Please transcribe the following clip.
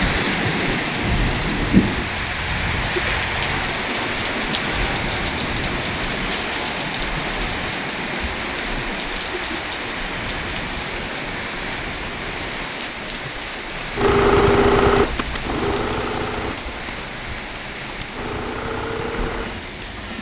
(no speech)